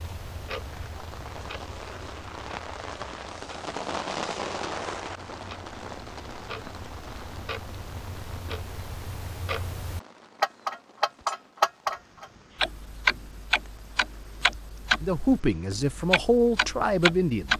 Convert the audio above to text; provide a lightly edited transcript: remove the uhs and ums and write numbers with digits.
The whooping as if from a whole tribe of Indians.